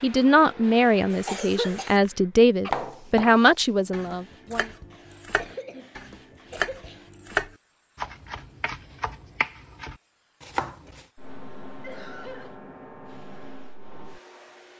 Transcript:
He did not marry on this occasion, as did David, but how much he was in love.